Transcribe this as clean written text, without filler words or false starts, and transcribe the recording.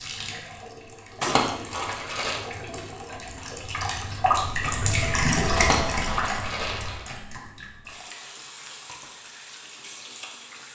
(no speech)